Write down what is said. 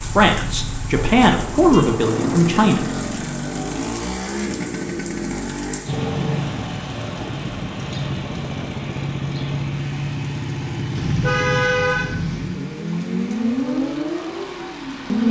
France, Japan 250 million from China.